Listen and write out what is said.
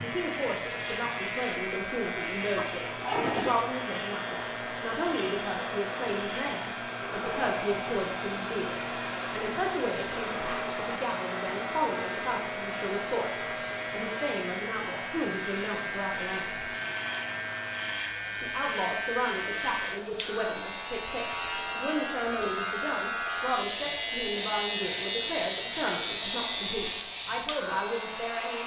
King's Court could not be saved when cruelty emerged it. Robin came to life, not only because he had slain his man, but because he had killed his beard. And in such a way it came to pass that the gavel began to follow him about in Sherwood Forest, and his fame as an outlaw soon became known throughout the land. The outlaws surrounded the chapel in which the wedding was to take place. When the ceremony was begun, Robin stepped between the bride and groom and declared that the ceremony was not complete. I told her I wouldn't spare any